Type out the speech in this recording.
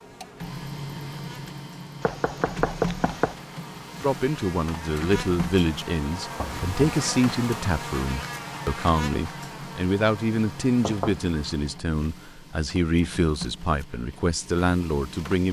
Drop into one of the little village inns and take a seat in the tap room, so calmly, and without even a tinge of bitterness in his tone, as he refills his pipe and requests the landlord to bring him